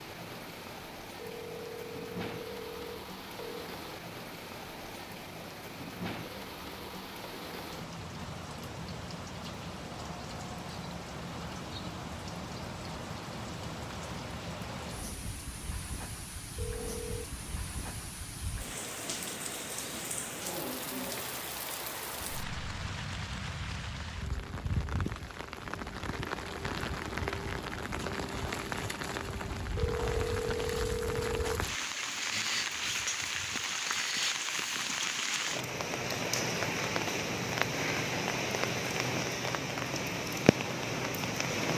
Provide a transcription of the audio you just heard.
(no speech)